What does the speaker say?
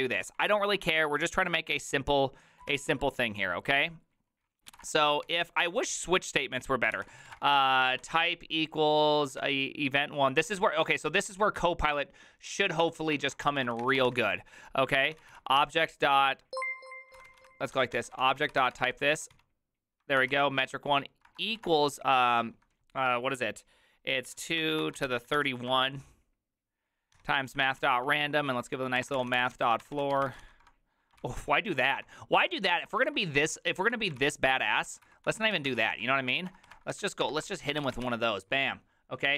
do this. I don't really care. We're just trying to make a simple thing here, okay? So if I wish switch statements were better, type equals event 1. This is where, okay, so this is where Copilot should hopefully just come in real good, okay? Object dot, let's go like this. Object dot type this. There we go. Metric 1 equals, what is it? It's 2 to the 31 times math.random, and let's give it a nice little math.floor. Oh, why do that? Why do that? If we're gonna be this badass, let's not even do that. You know what I mean? Let's just hit him with one of those. Bam. Okay.